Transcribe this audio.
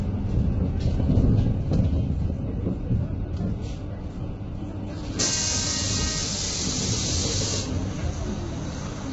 (no speech)